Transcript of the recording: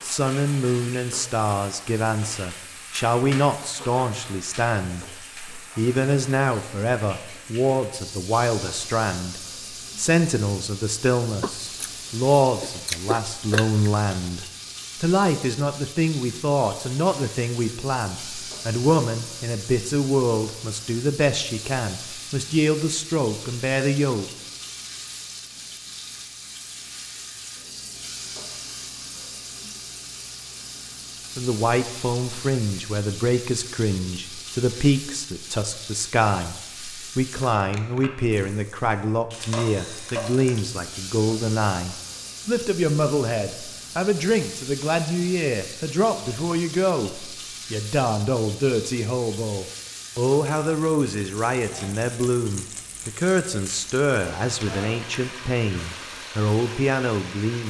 Sun and moon and stars give answer. Shall we not staunchly stand, even as now forever, wards of the wilder strand, sentinels of the stillness, lords of the last lone land? To life is not the thing we thought, and not the thing we plan, and woman in a bitter world must do the best she can, must yield the stroke and bear the yoke. From the white foam fringe where the breakers cringe, to the peaks that tusk the sky, we climb and we peer in the crag-locked mere that gleams like a golden eye. Lift up your muddled head, have a drink to the glad new year, a drop before you go, you darned old dirty hobo. Oh, how the roses riot in their bloom, the curtains stir as with an ancient pain, her old piano gleams